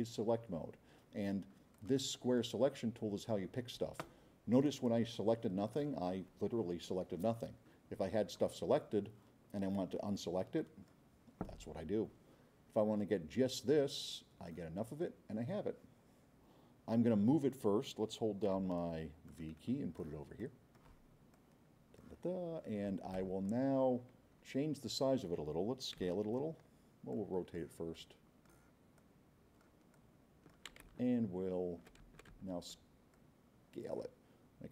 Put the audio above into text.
select mode, and this square selection tool is how you pick stuff. Notice when I selected nothing, I literally selected nothing. If I had stuff selected and I want to unselect it, that's what I do. If I want to get just this, I get enough of it and I have it. I'm going to move it first. Let's hold down my V key and put it over here. And I will now change the size of it a little. Let's scale it a little. Well, we'll rotate it first. And we'll now scale it.